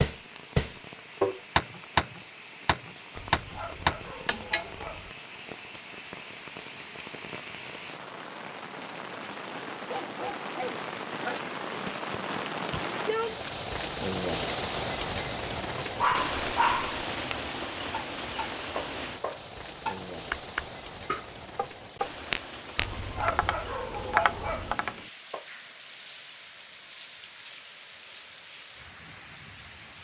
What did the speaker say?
(no speech)